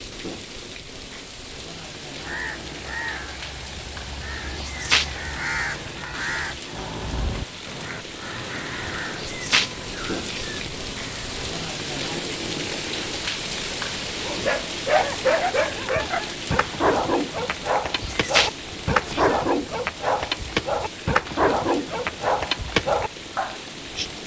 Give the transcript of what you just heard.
(no speech)